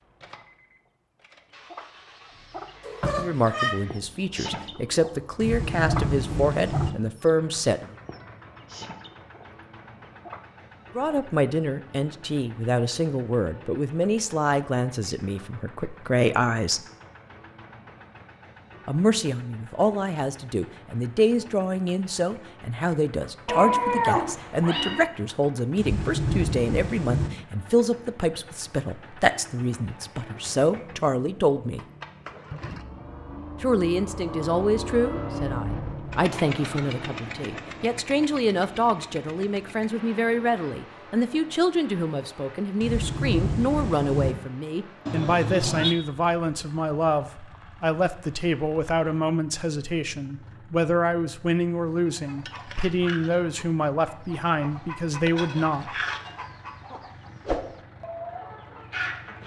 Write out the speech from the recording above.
Remarkable in his features, except the clear cast of his forehead and the firm set. Brought up my dinner and tea without a single word, but with many sly glances at me from her quick gray eyes. A mercy on me with all I has to do, and the days drawing in so, and how they does charge for the gas, and the directors holds a meeting first Tuesday in every month, and fills up the pipes with spittle. That's the reason it sputters so, Charlie told me. Surely instinct is always true, said I. I'd thank you for another cup of tea. Yet strangely enough, dogs generally make friends with me very readily, and the few children to whom I've spoken have neither screamed nor run away from me. And by this I knew the violence of my love. I left the table without a moment's hesitation, whether I was winning or losing, pitying those whom I left behind because they would not.